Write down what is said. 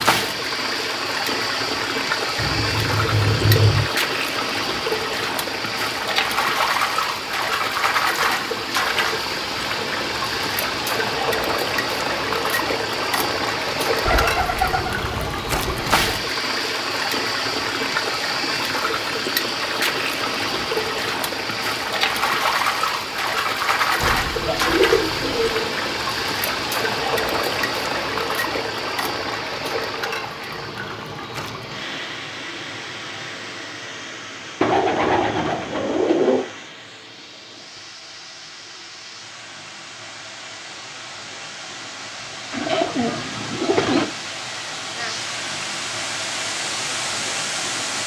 (no speech)